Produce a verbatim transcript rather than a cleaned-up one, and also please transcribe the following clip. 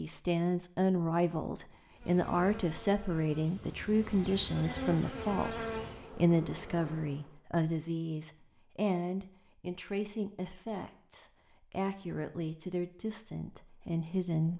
He stands unrivaled in the art of separating the true conditions from the false in the discovery of disease and in tracing effects accurately to their distant and hidden